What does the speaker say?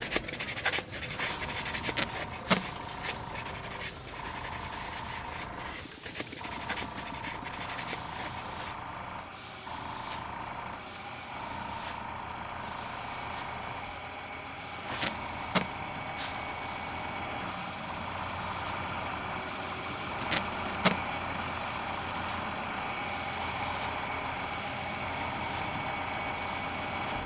(no speech)